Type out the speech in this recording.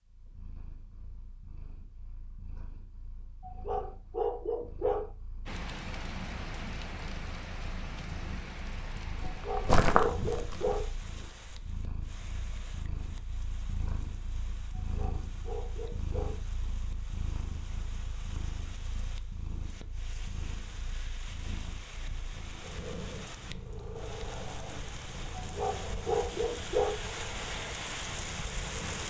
(no speech)